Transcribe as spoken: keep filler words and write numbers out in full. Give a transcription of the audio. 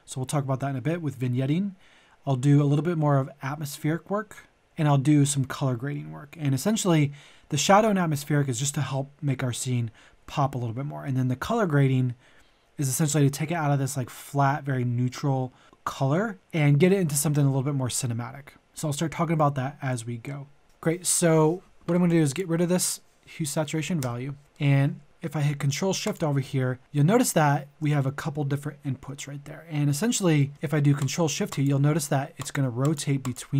So we'll talk about that in a bit with vignetting. I'll do a little bit more of atmospheric work, and I'll do some color grading work. And essentially, the shadow and atmospheric is just to help make our scene pop a little bit more. And then the color grading is essentially to take it out of this like flat, very neutral color and get it into something a little bit more cinematic. So I'll start talking about that as we go. Great, so what I'm gonna do is get rid of this hue saturation value. And if I hit Control Shift over here, you'll notice that we have a couple different inputs right there. And essentially, if I do Control Shift here, you'll notice that it's gonna rotate between